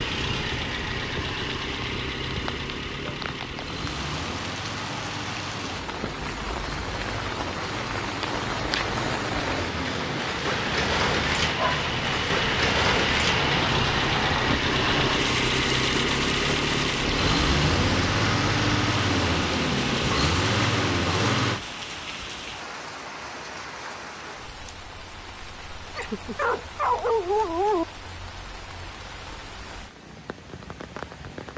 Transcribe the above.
(no speech)